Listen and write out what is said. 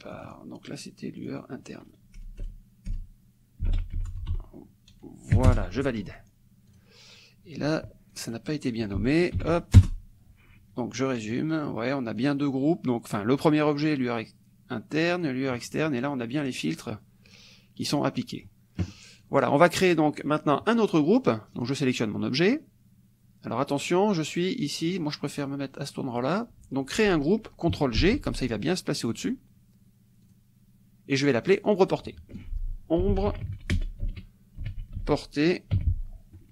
par... Donc là, c'était lueur interne. Voilà, je valide. Et là, ça n'a pas été bien nommé. Hop. Donc je résume. Ouais, on a bien deux groupes. Donc, enfin, le premier objet, lueur interne, lueur externe. Et là, on a bien les filtres qui sont appliqués. Voilà, on va créer donc maintenant un autre groupe. Donc je sélectionne mon objet. Alors attention, je suis ici. Moi, je préfère me mettre à cet endroit-là. Donc créer un groupe, CTRL-G, comme ça il va bien se placer au-dessus. Et je vais l'appeler ombre portée. Ombre portée